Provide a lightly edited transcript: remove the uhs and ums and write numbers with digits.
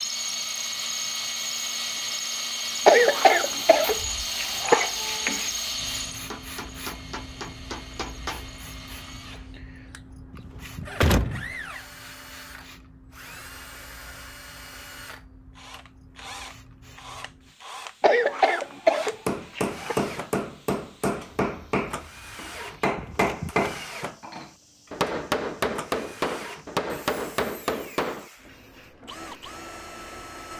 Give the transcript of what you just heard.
(no speech)